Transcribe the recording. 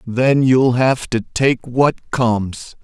then you'll have to take what comes.